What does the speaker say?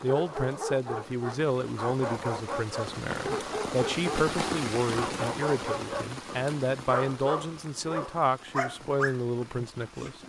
The old prince said that if he was ill, it was only because of Princess Mary, that she purposely worried and irritated him, and that by indulgence in silly talk she was spoiling the little Prince Nicholas.